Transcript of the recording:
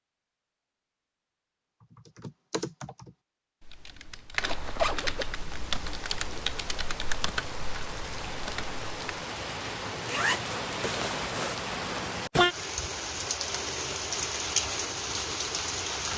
(no speech)